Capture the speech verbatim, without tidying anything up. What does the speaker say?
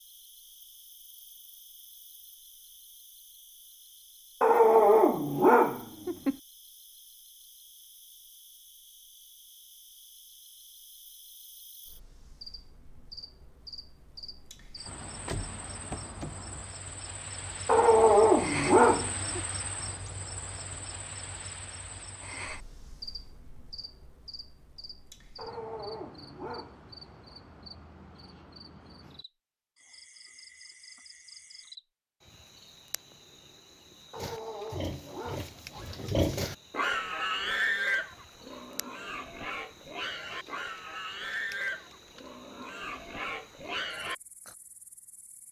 (no speech)